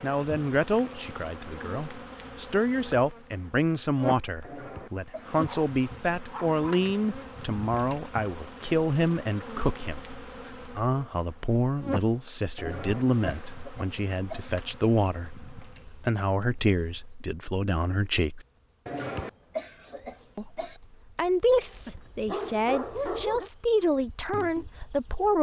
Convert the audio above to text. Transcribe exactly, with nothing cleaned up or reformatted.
"Now then, Gretel," she cried to the girl, "stir yourself and bring some water. Let Hansel be fat or lean, tomorrow I will kill him and cook him." Ah, how the poor little sister did lament when she had to fetch the water, and how her tears did flow down her cheek. "And this," they said, "shall speedily turn the poor